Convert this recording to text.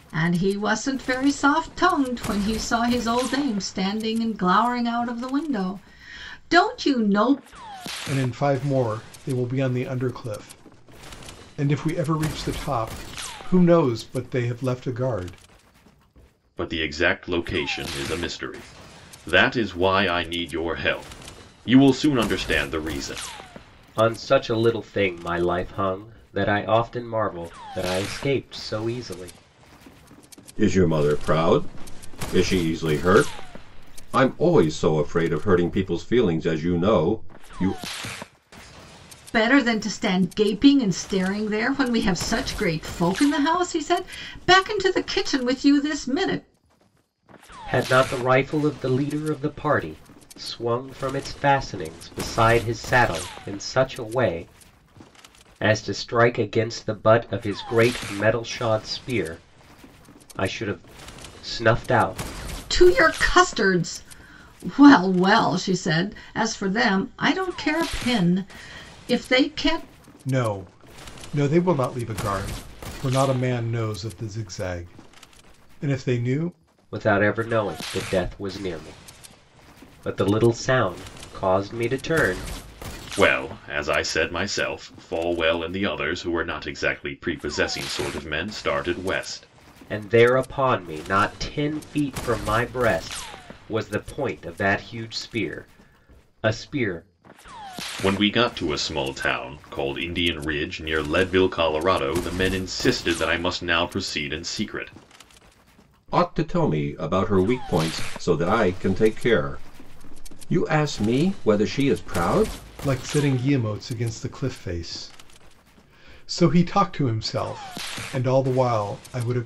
and he wasn't very soft-tongued when he saw his old dame standing and glowering out of the window. "Don't you know?" And in 5 more, they will be on the undercliff. And if we ever reach the top, who knows but they have left a guard. But the exact location is a mystery. That is why I need your help. You will soon understand the reason. On such a little thing my life hung, that I often marvel that I escaped so easily. Is your mother proud? Is she easily hurt? I'm always so afraid of hurting people's feelings, as you know. "Better than to stand gaping and staring there when we have such great folk in the house," he said. "Back into the kitchen with you this minute." Had not the rifle of the leader of the party swung from its fastenings beside his saddle in such a way as to strike against the butt of his great metal-shod spear, I should have snuffed out. "To your custards!" "Well, well," she said, "as for them, I don't care a pin. If they can't..." No, they will not leave a guard, for not a man knows of the zigzag. And if they knew... Without ever knowing that death was near me. But the little sound caused me to turn. Well, as I said myself, Falwell and the others, who were not exactly prepossessing sort of men, started west. And there upon me, not 10 feet from my breast, was the point of that huge spear. A spear. When we got to a small town called Indian Ridge near Leadville, Colorado, the men insisted that I must now proceed in secret. Ought to tell me about her weak points so that I can take care. You ask me whether she is proud? Like setting guillemots against the cliff face. So he talked to himself, and all the while I would